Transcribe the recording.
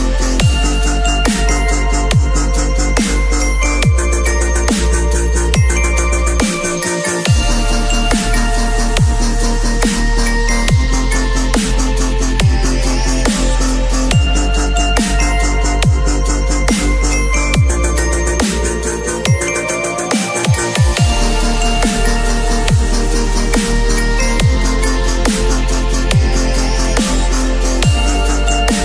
(no speech)